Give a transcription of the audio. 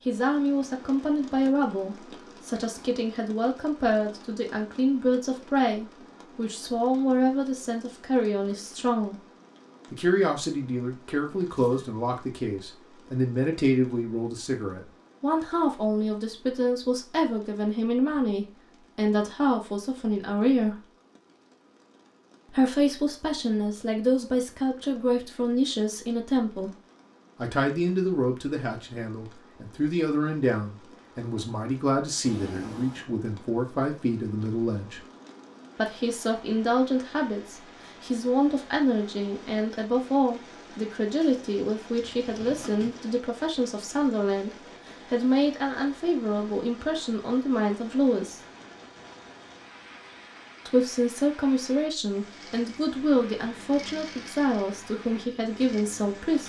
His army was accompanied by a rabble, such as Keating had well compared to the unclean birds of prey, which swarm wherever the scent of carrion is strong. The curiosity dealer carefully closed and locked the case, and then meditatively rolled a cigarette. 1/2 only of this pittance was ever given him in money, and that half was often in arrear. Her face was passionless, like those by sculpture graved from niches in a temple. I tied the end of the rope to the hatchet handle and threw the other end down, and was mighty glad to see that it reached within 4 or 5 feet of the middle ledge. But his self-indulgent habits, his want of energy, and, above all, the credulity with which he had listened to the professions of Sunderland, had made an unfavourable impression on the mind of Lewis. With sincere commiseration and goodwill the unfortunate exiles to whom he had given so precious